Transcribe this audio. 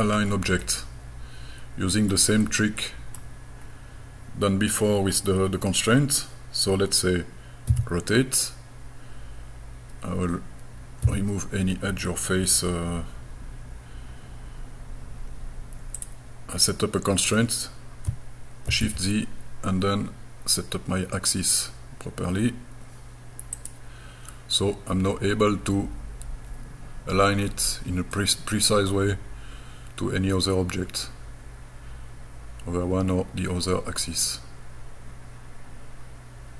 align object using the same trick done before with the constraint. So let's say rotate. I will remove any edge or face. I set up a constraint, Shift Z, and then set up my axis properly. So I'm now able to align it in a precise way to any other object over one or the other axis.